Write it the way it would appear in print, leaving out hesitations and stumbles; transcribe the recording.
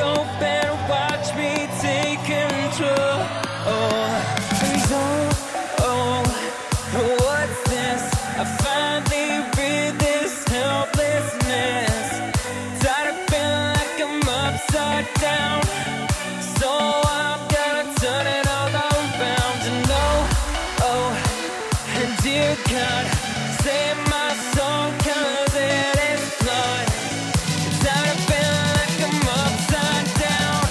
Open, watch me take control. What's this? I finally read this helplessness. Tired of feeling like I'm upside down, so I'm gonna turn it all around. And dear God, save my soul, 'cause it is flawed. Tired of feeling like I'm upside down,